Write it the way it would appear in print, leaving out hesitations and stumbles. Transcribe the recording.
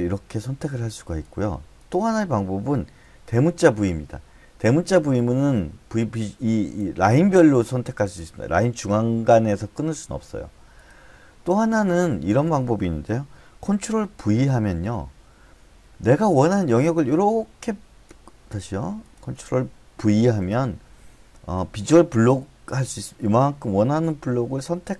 이렇게 선택을 할 수가 있고요. 또 하나의 방법은 대문자 부위입니다. 대문자 부위는 이 라인별로 선택할 수 있습니다. 라인 중간에서 끊을 수는 없어요. 또 하나는 이런 방법이 있는데요. 컨트롤 V 하면요. 내가 원하는 영역을 이렇게 다시요. 컨트롤 V 하면 비주얼 블록 할 수 있습니다. 이만큼 원하는 블록을 선택